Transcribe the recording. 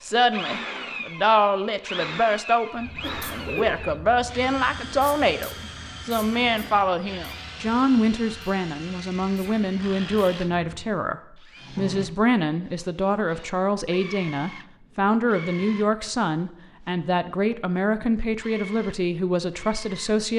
Suddenly, the door literally burst open, and Whitaker burst in like a tornado. Some men followed him. John Winters Brannan was among the women who endured the Night of Terror. Mrs. Brannan is the daughter of Charles A. Dana, founder of the New York Sun, and that great American patriot of liberty who was a trusted associate